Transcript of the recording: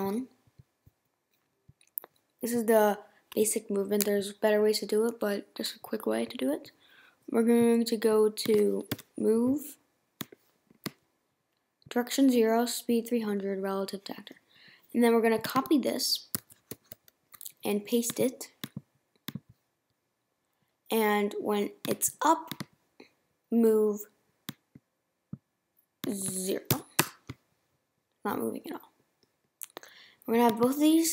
This is the basic movement. There's better ways to do it, but just a quick way to do it. We're going to go to move, direction 0, speed 300, relative to actor. And then we're going to copy this and paste it. And when it's up, move 0. Not moving at all. We're going to have both of these